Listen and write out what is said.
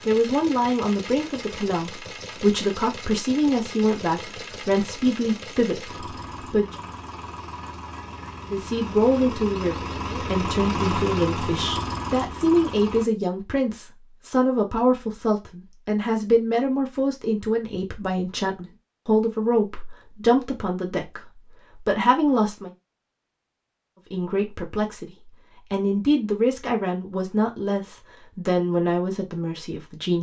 There was one lying on the brink of the canal, which the cock, perceiving as he went back, ran speedily thither, but the seed rolled into the river, and turned into a young fish. That seeming ape is a young prince, son of a powerful sultan, and has been metamorphosed into an ape by enchantment. Hold of a rope, jumped upon the deck, but having lost myself in great perplexity, and indeed the risk I ran was not less than when I was at the mercy of the genie.